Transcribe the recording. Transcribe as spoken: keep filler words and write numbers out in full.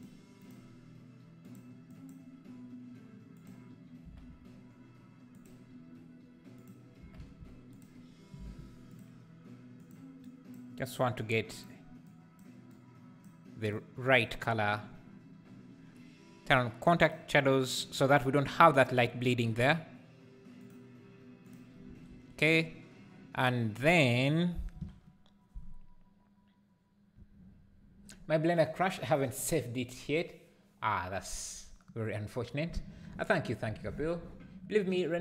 Just want to get the right color. Turn on contact shadows so that we don't have that light bleeding there. Okay, and then my Blender crashed. I haven't saved it yet. Ah, that's very unfortunate. Uh, thank you, thank you, Kapil. Believe me,